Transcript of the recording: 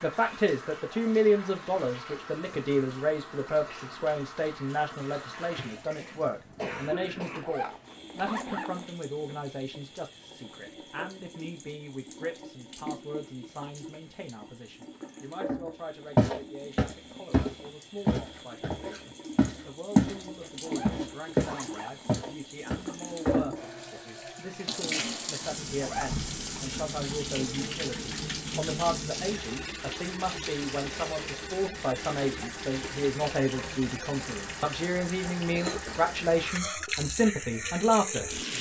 The fact is that the $2 million which the liquor dealers raised for the purpose of swaying state and national legislation has done its work, and the nation is debauched. Let us confront them with organisations just as secret, and if need be, with grips and passwords and signs, maintain our position. You might as well try to regulate the Asiatic cholera or the smallpox by taxation. The whirlpool of the ballroom drags down the life, the beauty, and the moral worth of the city. This is called necessity at end, and sometimes also utility. On the part of the agent, a thing must be when someone is forced by some agent so that he is not able to do the contrary. Luxurious evening meal, gratulation, and sympathy, and laughter.